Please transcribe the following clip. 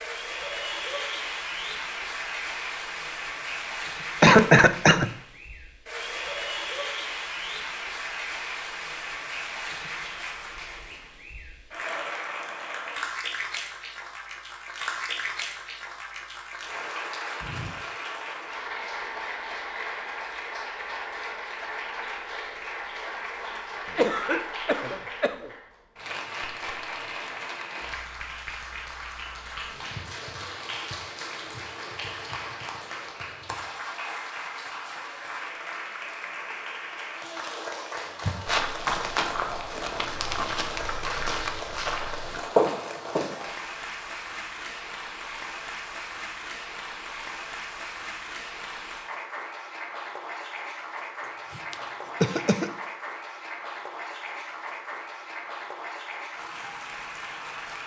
(no speech)